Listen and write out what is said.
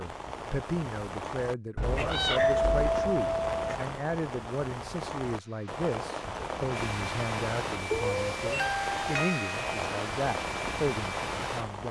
Peppino declared that all I said was quite true, and added that what in Sicily is like this, holding his hand out to the commenter, in England is like that, holding it to the